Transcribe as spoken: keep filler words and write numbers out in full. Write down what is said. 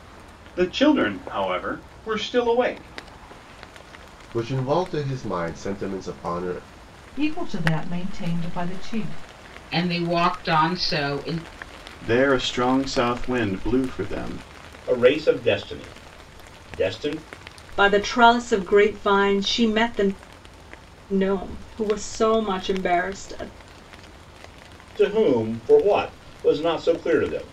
The children, however, were still awake, which involved in his mind sentiments of honor equal to that maintained by the chief. And they walked on so. In there a strong south wind blew for them, a race of destiny, destined. By the trellis of grapevines she met the gnome, who was so much embarrassed. To whom, for what, was not so clear to them.